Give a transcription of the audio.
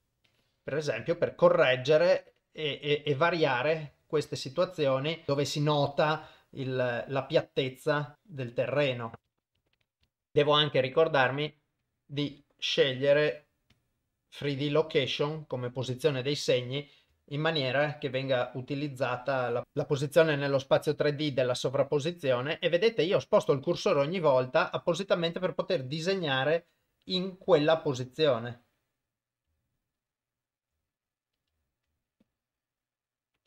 per esempio, per correggere e variare queste situazioni dove si nota la piattezza del terreno. Devo anche ricordarmi di scegliere 3D location come posizione dei segni, in maniera che venga utilizzata la posizione nello spazio 3D della sovrapposizione. E vedete, io sposto il cursore ogni volta appositamente per poter disegnare in quella posizione.